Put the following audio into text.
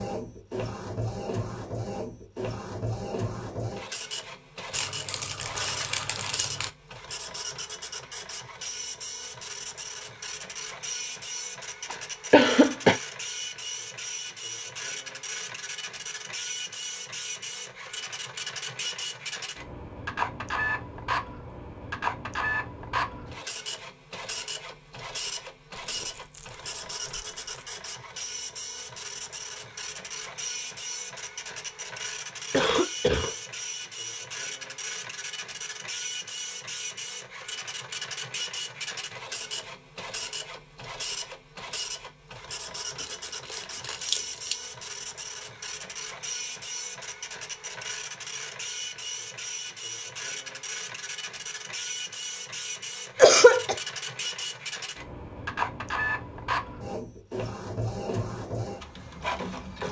(no speech)